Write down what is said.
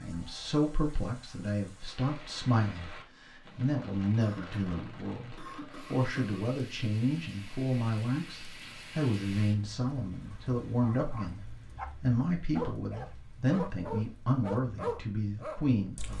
I am so perplexed that I have stopped smiling, and that will never do in the world. For should the weather change and cool my wax, I would remain solemn until it warmed up again, and my people would then think me unworthy to be the queen of